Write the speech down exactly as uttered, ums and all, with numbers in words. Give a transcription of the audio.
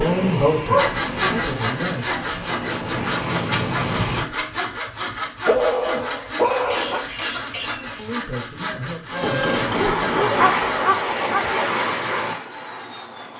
Imhotep. That was a mess. Felipe could not help falling.